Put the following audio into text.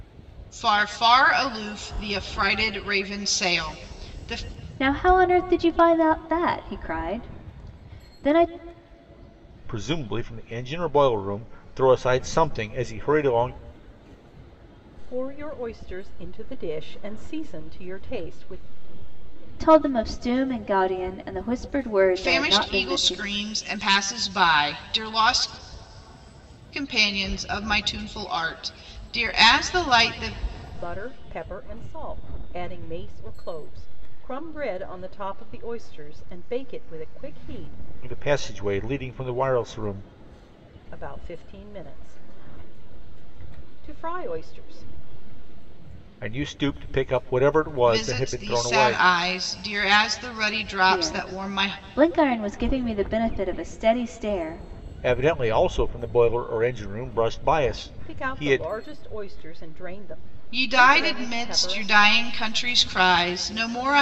Far, far aloof the affrighted ravens sail. Now how on earth did you find out that? He cried. Then presumably from the engine or boiler room, throw aside something as he hurried along. Pour your oysters into the dish and season to your taste with... Told them of Stoom and Gaudian and the whispered words... Famished eagle screams and passes by, dear lost companions of my tuneful art, dear as the light that... Butter, pepper, and salt, adding mace or cloves. Crumb bread on the top of the oysters and bake it with a quick heat. The passageway leading from the wireless room. About 15 minutes. To fry oysters. And you stooped to pick up whatever it was that had been thrown away. Sad eyes, dear as the ruddy drops that warm my... Blenkiron was giving me the benefit of a steady stare. Evidently also from the boiler or engine room brushed by us. Pick out the largest oysters and drain them. Ye died amidst your dying country's cries, no more